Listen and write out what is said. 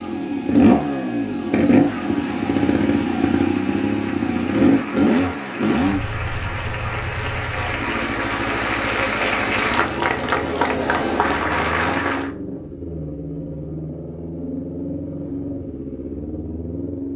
(no speech)